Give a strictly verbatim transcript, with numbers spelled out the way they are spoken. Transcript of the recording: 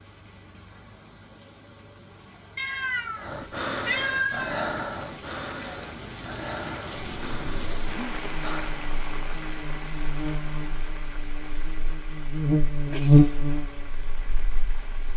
(no speech)